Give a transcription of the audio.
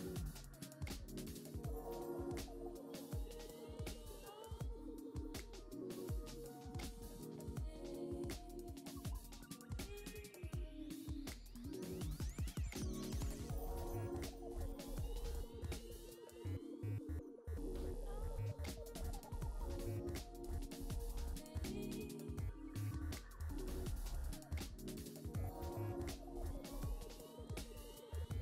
(no speech)